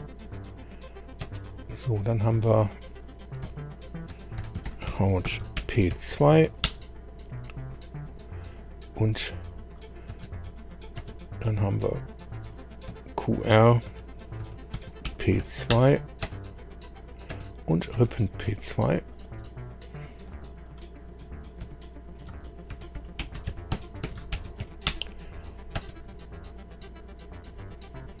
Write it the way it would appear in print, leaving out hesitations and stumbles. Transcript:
So, dann haben wir Haut P2 und dann haben wir QR P2 und Rippen P2.